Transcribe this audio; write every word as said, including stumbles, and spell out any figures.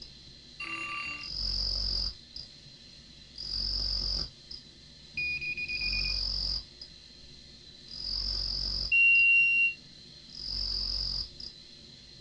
(no speech)